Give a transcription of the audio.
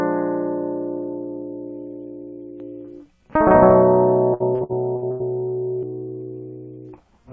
(no speech)